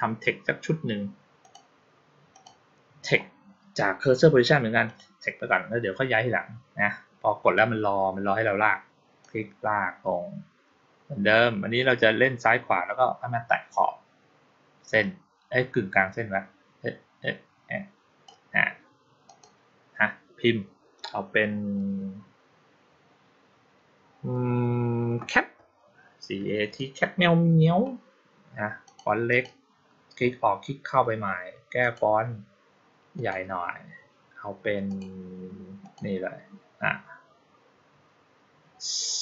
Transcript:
ทำ text สักชุดหนึ่ง text จาก cursor position เหมือนกัน text ไปก่อนแล้วเดี๋ยวค่อยย้ายทีหลังนะพอกดแล้วมันรอให้เราลากคลิกลากตรงเหมือนเดิมอันนี้เราจะเล่นซ้ายขวาแล้วก็ให้มันแตะขอบเส้นกึ่งกลางเส้นไว้พิมพ์เอาเป็นแคป CAT แคปแมวเมียวนะฟอนต์เล็กคลิกออกคลิกเข้าไปใหม่แก้ฟอนต์ใหญ่หน่อยเอาเป็นนี่เลย